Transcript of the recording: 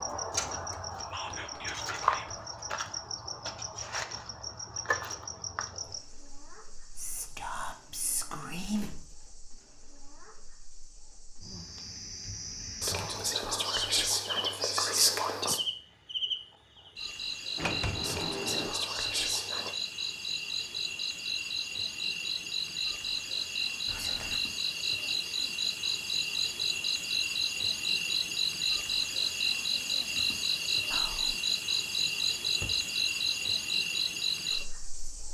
Stop screaming.